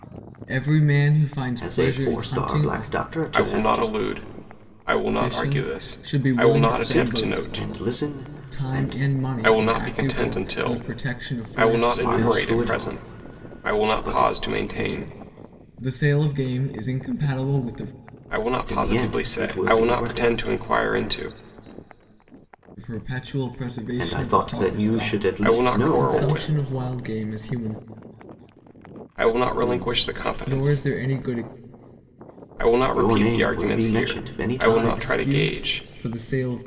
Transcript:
Every man who finds pleasure in hunting Black Doctor, I will not allude. I will not argue this. I will not attempt to note. And listen. Time and money. I will not be content until. I will not enumerate at present. I will not pause to maintain. The sale of game is incompatible with the... I will not positively say. I will not pretend to inquire into. The perpetual preservation. And I thought that you should at least know. Consumption of wild game is human. I will not relinquish the confidence. Nor is there any good... I will not repeat the arguments here. I will not try to gauge. For the sale of